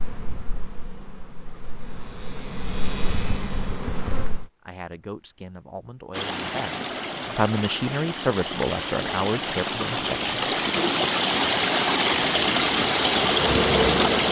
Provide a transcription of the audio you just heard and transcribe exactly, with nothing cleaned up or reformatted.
I had a goat skin of almond oil in the bag. Found the machinery serviceable after an hour's careful inspection.